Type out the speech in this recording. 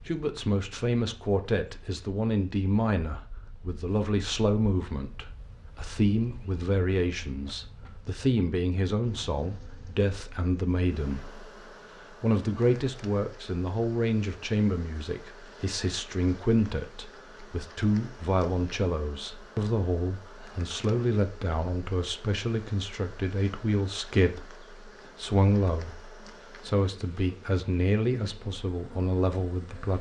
Schubert's most famous quartet is the one in D minor, with the lovely slow movement, a theme with variations, the theme being his own song, Death and the Maiden. One of the greatest works in the whole range of chamber music is his string quintet, with 2 violoncellos of the hall and slowly let down onto a specially constructed 8-wheel skid, swung low, so as to be as nearly as possible on a level with the platform.